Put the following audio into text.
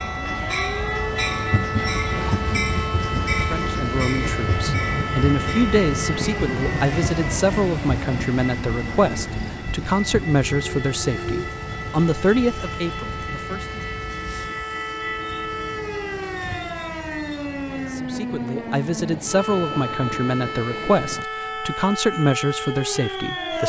French and Roman troops, and in a few days subsequently I visited several of my countrymen at their request to concert measures for their safety. On the 30th of April, the first subsequently I visited several of my countrymen at their request to concert measures for their safety. The